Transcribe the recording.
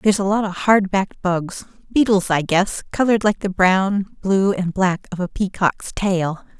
There's a lot of hard-backed bugs, beetles I guess, colored like the brown, blue, and black of a peacock's tail.